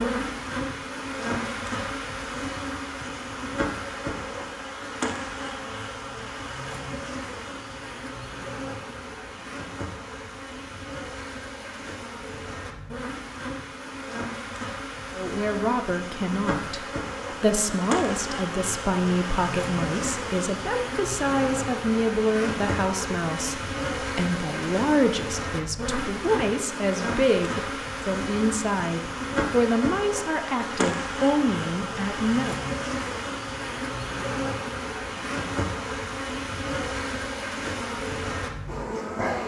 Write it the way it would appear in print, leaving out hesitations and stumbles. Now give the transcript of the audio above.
Where Robber cannot. The smallest of the spiny pocket mice is about the size of Nibbler the house mouse, and the largest is twice as big from inside, for the mice are active only at night.